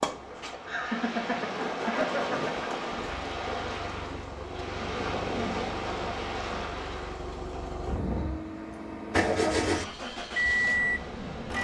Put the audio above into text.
(no speech)